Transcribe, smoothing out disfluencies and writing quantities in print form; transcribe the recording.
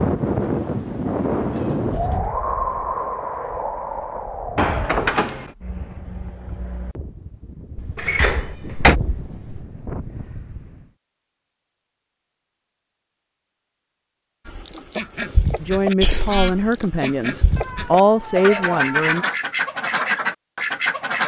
Join Miss Paul and her companions. All save one were in